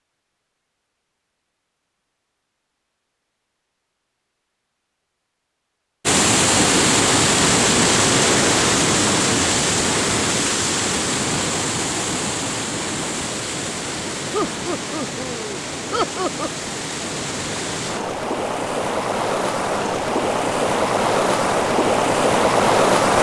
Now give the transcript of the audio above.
(no speech)